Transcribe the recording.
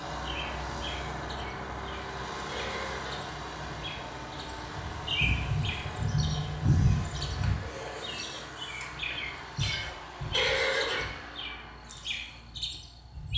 (no speech)